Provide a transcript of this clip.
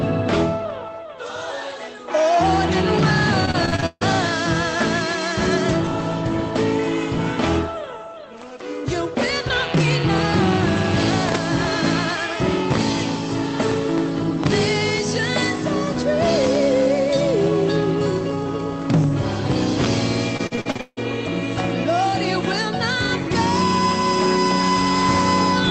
(no speech)